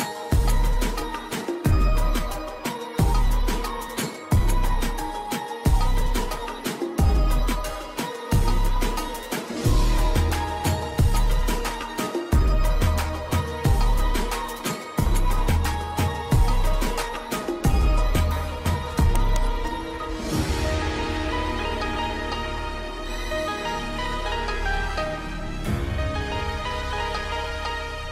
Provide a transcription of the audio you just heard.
(no speech)